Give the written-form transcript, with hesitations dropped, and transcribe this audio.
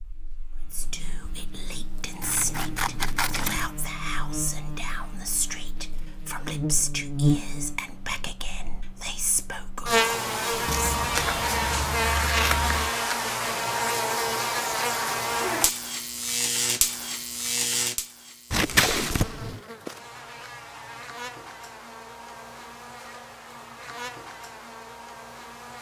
Stu, it leaked and sneaked throughout the house and down the street, from lips to ears and back again. They spoke of